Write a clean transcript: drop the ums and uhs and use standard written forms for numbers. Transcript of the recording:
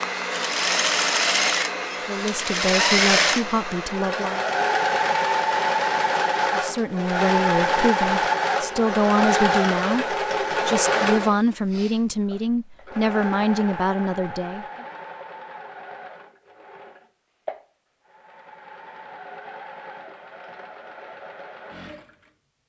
The list of those who love too hotly to love life is certainly already very proven. Still go on as we do now? Just live on from meeting to meeting, never minding about another day?